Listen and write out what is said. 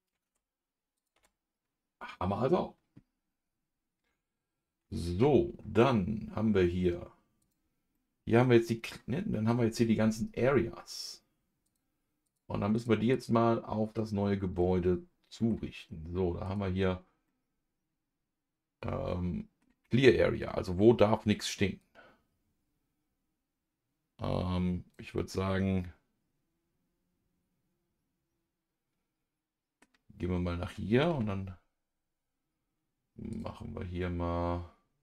Haben wir also. So, dann haben wir hier. Hier haben wir jetzt die, ne, dann haben wir jetzt hier die ganzen Areas. Und dann müssen wir die jetzt mal auf das neue Gebäude zurichten. So, da haben wir hier Clear Area, also wo darf nichts stehen. Ich würde sagen, gehen wir mal nach hier und dann machen wir hier mal